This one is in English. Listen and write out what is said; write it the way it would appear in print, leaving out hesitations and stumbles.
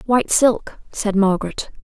"White silk," said Margaret.